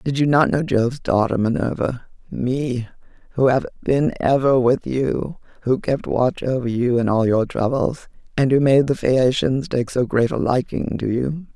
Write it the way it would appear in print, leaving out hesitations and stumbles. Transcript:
Did you not know Jove's daughter Minerva, me, who have been ever with you, who kept watch over you in all your troubles, and who made the Phaeacians take so great a liking to you?